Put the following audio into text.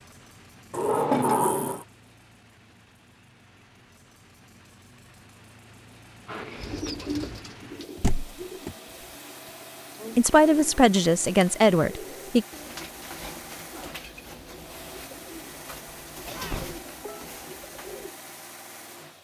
In spite of his prejudice against Edward, he